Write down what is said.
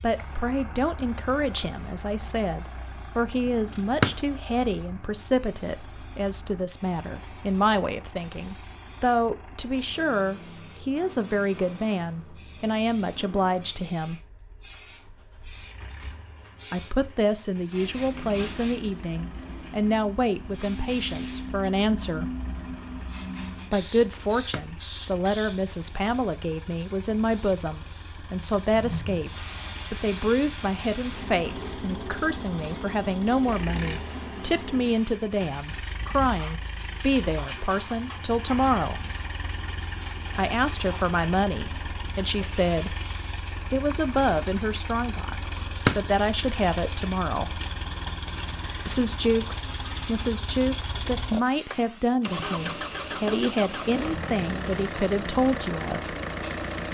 But pray don't encourage him, as I said, for he is much too heady and precipitate as to this matter, in my way of thinking; though, to be sure, he is a very good man, and I am much obliged to him. I put this in the usual place in the evening, and now wait with impatience for an answer. By good fortune the letter Mrs. Pamela gave me was in my bosom, and so that escaped; but they bruised my head and face, and cursing me for having no more money, tipped me into the dam, crying, "Be there, parson, till to–morrow." I asked her for my money, and she said it was above in her strong–box, but that I should have it to–morrow. Mrs. Jewkes, this might have done with me, had he had anything that he could have told you of.